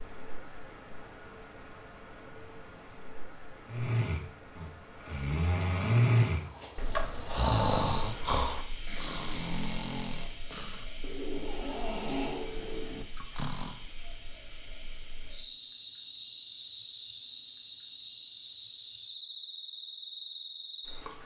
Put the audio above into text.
(no speech)